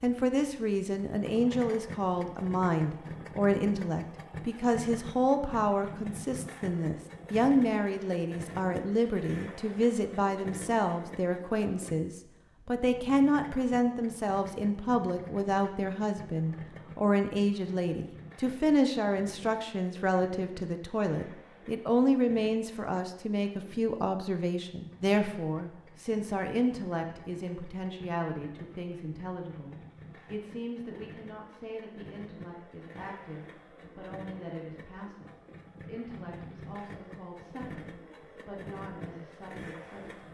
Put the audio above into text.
And for this reason, an angel is called a mind, or an intellect, because his whole power consists in this. Young married ladies are at liberty to visit by themselves their acquaintances, but they cannot present themselves in public without their husband, or an aged lady. To finish our instructions relative to the toilet, it only remains for us to make a few observations. Therefore, since our intellect is in potentiality to things intelligible, it seems that we cannot say that the intellect is active, but only that it is passive. Intellect is also called separate, but not as a separate subject.